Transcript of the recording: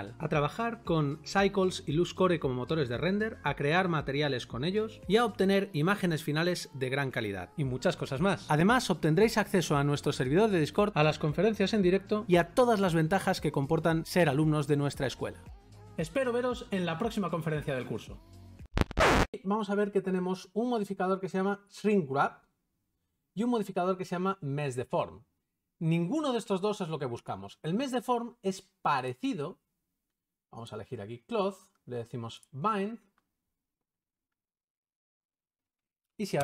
a trabajar con Cycles y LuzCore como motores de render, a crear materiales con ellos y a obtener imágenes finales de gran calidad y muchas cosas más. Además, obtendréis acceso a nuestro servidor de Discord, a las conferencias en directo y a todas las ventajas que comportan ser alumnos de nuestra escuela. Espero veros en la próxima conferencia del curso. Vamos a ver que tenemos un modificador que se llama ShrinkWrap y un modificador que se llama MeshDeform. Ninguno de estos dos es lo que buscamos. El MeshDeform es parecido. Vamos a elegir aquí Cloth, le decimos Bind. Y si